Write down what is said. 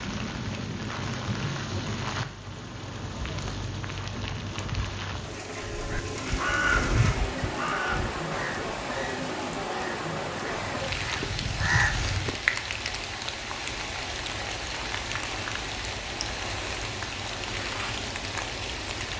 (no speech)